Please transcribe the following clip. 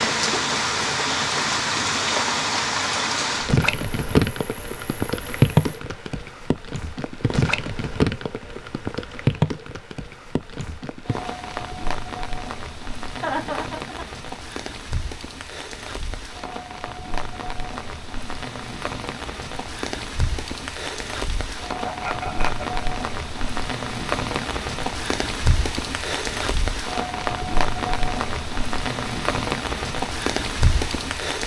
(no speech)